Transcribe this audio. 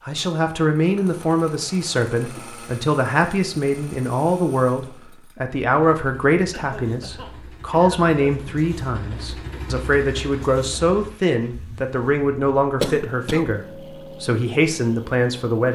I shall have to remain in the form of a sea serpent until the happiest maiden in all the world, at the hour of her greatest happiness, calls my name 3 times. I was afraid that she would grow so thin that the ring would no longer fit her finger, so he hastened the plans for the wedding.